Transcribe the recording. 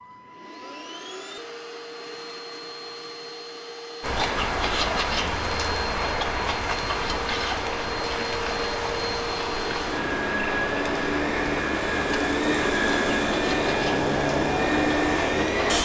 (no speech)